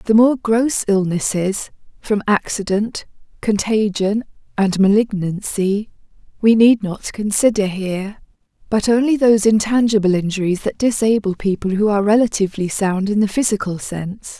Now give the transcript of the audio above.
The more gross illnesses, from accident, contagion, and malignancy, we need not consider here, but only those intangible injuries that disable people who are relatively sound in the physical sense.